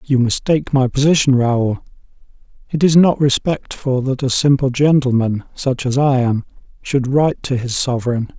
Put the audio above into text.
"You mistake my position, Raoul. It is not respectful that a simple gentleman, such as I am, should write to his sovereign.